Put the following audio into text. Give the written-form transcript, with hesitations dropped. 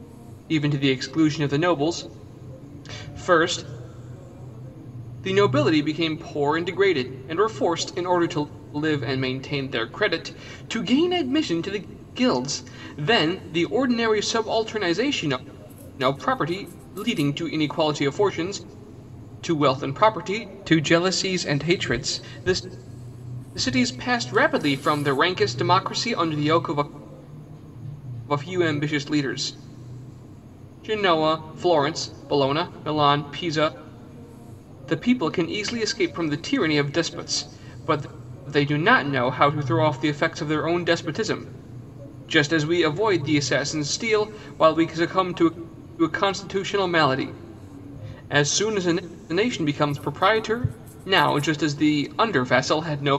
even to the exclusion of the nobles. First, the nobility became poor and degraded, and were forced, in order to live and maintain their credit, to gain admission to the guilds. Then, the ordinary subalternization of property, leading to inequality of fortunes, to wealth and property, to jealousies and hatreds. The cities passed rapidly from the rankest democracy under the yoke of a few ambitious leaders. Genoa, Florence, Bologna, Milan, Pisa. The people can easily escape from the tyranny of despots, but they do not know how to throw off the effects of their own despotism. Just as we avoid the assassin's steel while we succumb to a constitutional malady. As soon as a nation becomes proprietor, now just as the under-vassal had no